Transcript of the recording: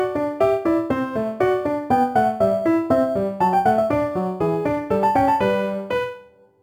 (no speech)